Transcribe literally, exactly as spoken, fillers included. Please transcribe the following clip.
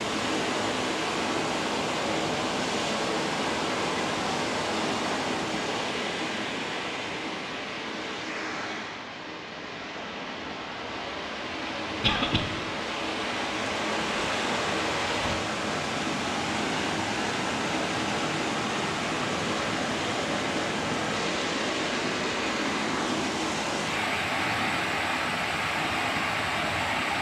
(no speech)